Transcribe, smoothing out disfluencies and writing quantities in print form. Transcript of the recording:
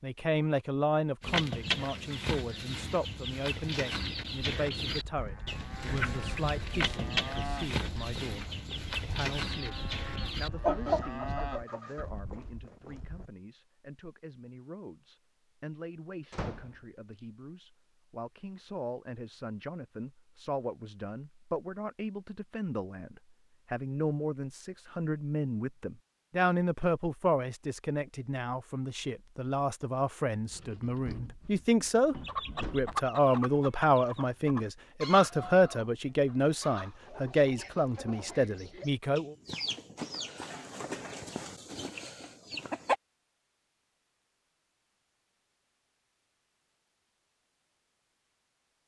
They came like a line of convicts marching forwards and stopped on the open deck near the base of the turret. There was a slight hissing at the seal of my door. The panel slid. Now the Philistines divided their army into 3 companies and took as many roads, and laid waste the country of the Hebrews, while King Saul and his son Jonathan saw what was done, but were not able to defend the land, having no more than 600 men with them. Down in the purple forest, disconnected now from the ship, the last of our friends stood marooned. "You think so?" I gripped her arm with all the power of my fingers. It must have hurt her, but she gave no sign. Her gaze clung to me steadily. Miko...